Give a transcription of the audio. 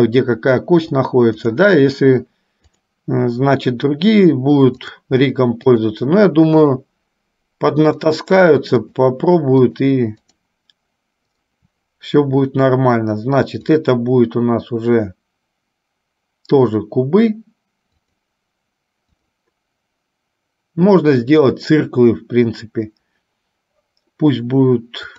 где какая кость находится, да, если, значит, другие будут ригом пользоваться, но я думаю, поднатаскаются, попробуют и все будет нормально. Значит, это будет у нас уже тоже кубы. Можно сделать цирклы, в принципе. Пусть будут